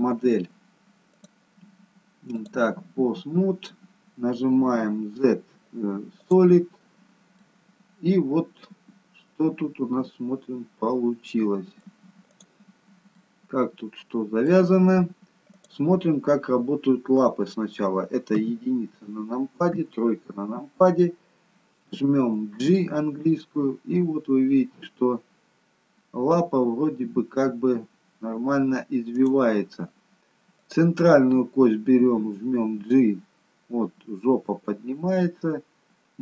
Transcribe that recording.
модель. Так, Pose Mode. Нажимаем Z Solid. И вот что тут у нас, смотрим, получилось. Как тут что завязано. Смотрим, как работают лапы сначала. Это единица на нампаде, тройка на нампаде. Жмем G английскую. И вот вы видите, что лапа вроде бы как бы нормально извивается. Центральную кость берем, жмем G. Вот жопа поднимается.